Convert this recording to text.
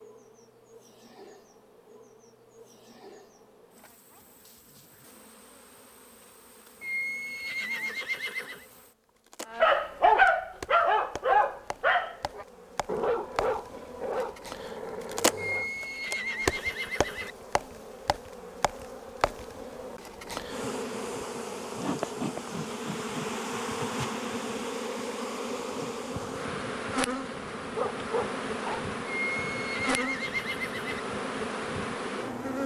(no speech)